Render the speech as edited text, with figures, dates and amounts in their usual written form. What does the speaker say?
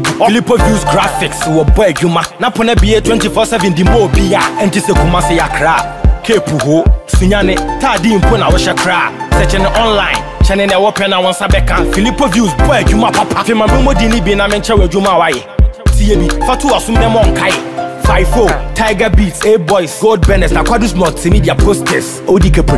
Lipo views graphics wo boy dwuma na pona be 24/7 di mo bia enti se kuma se yakra kepu ho sunyane tadi mpo na wo shakra search online chane na wo pena won sabeka Lipo views boy dwuma papa fe mabomodi ni bi na menche wadwuma waye tie bi fatu asum dem on kai 54 Tiger Beats, A Boys, Gold Bennett, Aquadus Not, Media Posters, ODK